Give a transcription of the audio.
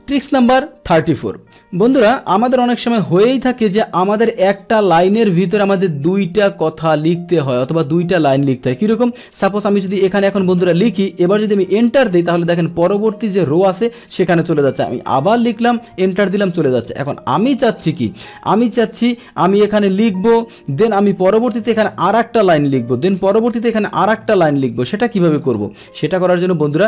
Tricks number 34 বন্ধুরা আমাদের অনেক সময় হয়েই থাকে যে আমাদের একটা লাইনের ভিতরে আমাদের দুইটা কথা লিখতে হয় অথবা দুইটা লাইন লিখতে হয়। কিরকম সাপোজ আমি যদি এখানে এখন বন্ধুরা লিখি, এবার যদি আমি এন্টার দিই তাহলে দেখেন পরবর্তী যে রো আছে সেখানে চলে যাচ্ছে। আমি আবার লিখলাম, এন্টার দিলাম, চলে যাচ্ছে। এখন আমি চাচ্ছি কি, আমি চাচ্ছি আমি এখানে লিখব, দেন আমি পরবর্তীতে এখানে আর একটা লাইন লিখবো, দেন পরবর্তীতে এখানে আর একটা লাইন লিখবো। সেটা কিভাবে করব? সেটা করার জন্য বন্ধুরা